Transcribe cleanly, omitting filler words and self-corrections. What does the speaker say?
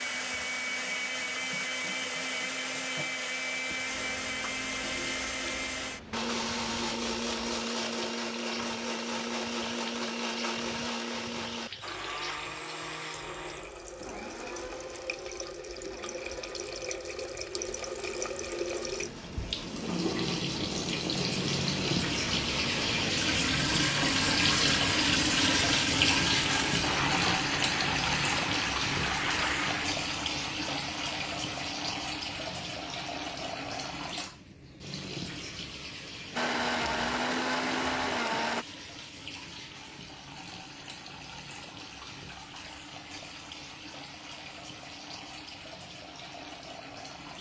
(no speech)